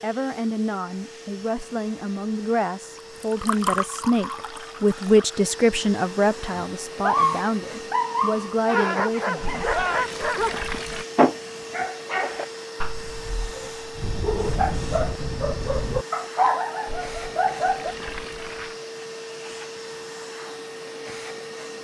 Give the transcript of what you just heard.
Ever and anon, a rustling among the grass told him that a snake, with which description of reptile the spot abounded, was gliding away from him.